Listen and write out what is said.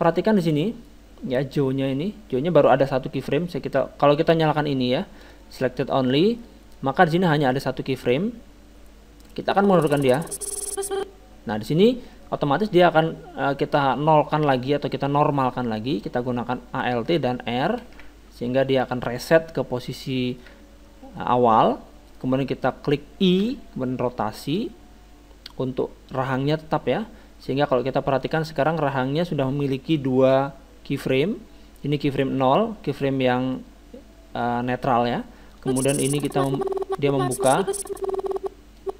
perhatikan di sini ya, Joe-nya baru ada 1 keyframe. Kalau kita nyalakan ini ya, selected only, maka di sini hanya ada 1 keyframe. Kita akan menurunkan dia. Nah, di sini otomatis dia akan kita nolkan lagi atau kita normalkan lagi. Kita gunakan ALT dan R sehingga dia akan reset ke posisi awal. Kemudian kita klik I, kemudian rotasi untuk rahangnya tetap ya. Sehingga kalau kita perhatikan sekarang rahangnya sudah memiliki 2 keyframe. Ini keyframe 0, keyframe yang netral ya. Kemudian ini dia membuka.